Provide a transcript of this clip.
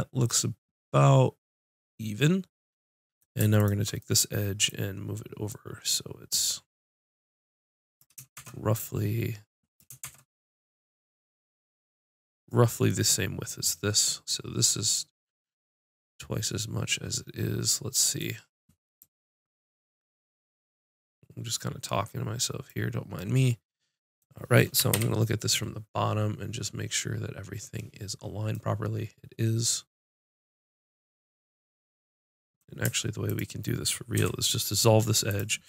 looks about even. And now we're going to take this edge and move it over so it's roughly the same width as this. So this is twice as much as it is. Let's see. I'm just kind of talking to myself here. Don't mind me. All right. So I'm going to look at this from the bottom and just make sure that everything is aligned properly. It is. And actually the way we can do this for real is just dissolve this edge